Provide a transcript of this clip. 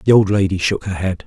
The old lady shook her head.